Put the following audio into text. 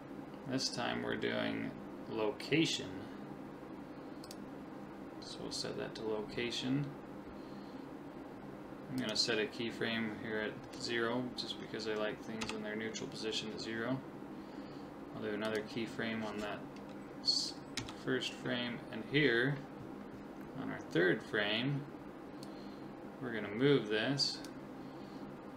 This time we're doing location. So we'll set that to location. I'm going to set a keyframe here at 0 just because I like things in their neutral position at 0. I'll do another keyframe on that first frame, and here on our third frame we're going to move this